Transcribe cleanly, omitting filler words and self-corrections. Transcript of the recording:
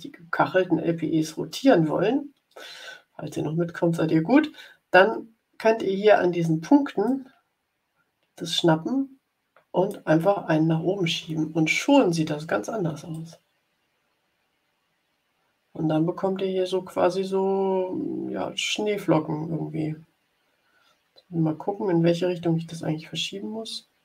die gekachelten LPEs rotieren wollen, falls ihr noch mitkommt, seid ihr gut, dann könnt ihr hier an diesen Punkten das schnappen und einfach einen nach oben schieben. Und schon sieht das ganz anders aus. Und dann bekommt ihr hier so quasi so ja, Schneeflocken irgendwie. Mal gucken, in welche Richtung ich das eigentlich verschieben muss.